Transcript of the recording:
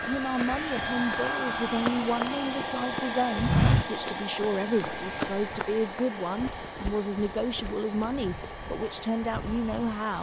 Him are many a pen fills with only one name besides his own, which to be sure everybody supposed to be a good one, and was as negotiable as money, but which turned out you know how.